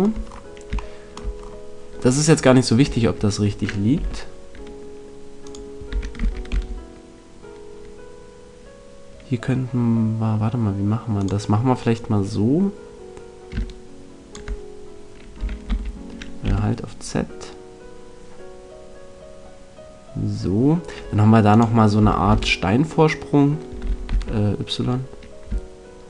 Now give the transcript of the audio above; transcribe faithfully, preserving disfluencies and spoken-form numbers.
Das ist jetzt gar nicht so wichtig, ob das richtig liegt. Hier könnten wir... Warte mal, wie machen wir das? Machen wir vielleicht mal so. Ja, halt auf Z. So. Dann haben wir da nochmal so eine Art Steinvorsprung. Äh, Y.